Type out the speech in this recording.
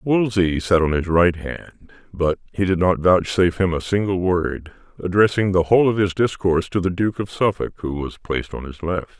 Wolsey sat on his right hand, but he did not vouchsafe him a single word, addressing the whole of his discourse to the Duke of Suffolk, who was placed on his left.